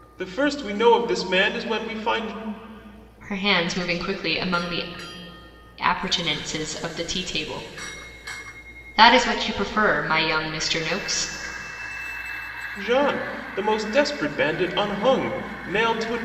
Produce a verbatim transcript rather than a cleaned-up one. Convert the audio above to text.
The first we know of this man is when we find... Her hands moving quickly among the appurtenances of the tea table. That is what you prefer, my young Mister Noakes? Jean, the most desperate bandit unhung, nailed to a